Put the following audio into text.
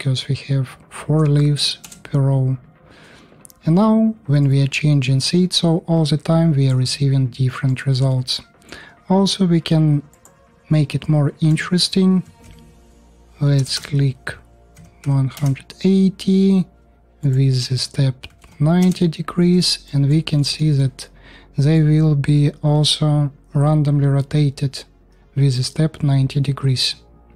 because we have 4 leaves per row. And now when we are changing seed, so all the time we are receiving different results. Also we can make it more interesting. Let's click 180 with the step 90 degrees, and we can see that they will be also randomly rotated with the step 90 degrees.